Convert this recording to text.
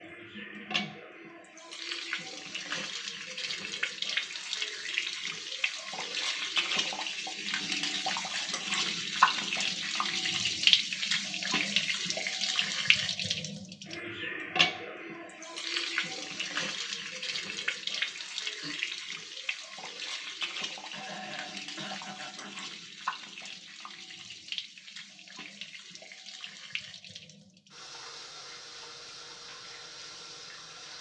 (no speech)